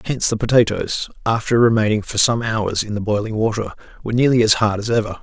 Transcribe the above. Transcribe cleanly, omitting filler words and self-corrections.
Hence the potatoes, after remaining for some hours in the boiling water, were nearly as hard as ever.